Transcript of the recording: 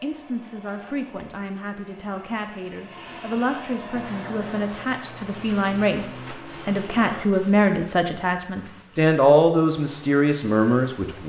Instances are frequent, I am happy to tell cat-haters, of illustrious persons who have been attached to the feline race, and of cats who have merited such attachment. And all those mysterious murmurs which